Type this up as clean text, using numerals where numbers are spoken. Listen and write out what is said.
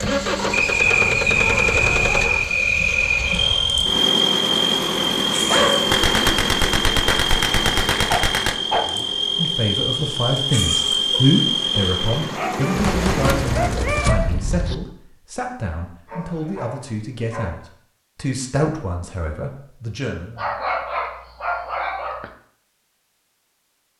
In favour of the 5 things, who, thereupon, thinking that the guys on the had finally settled, sat down and told the other 2 to get out. 2 stout ones, however, the German